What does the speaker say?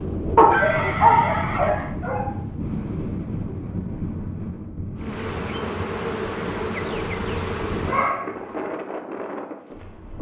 (no speech)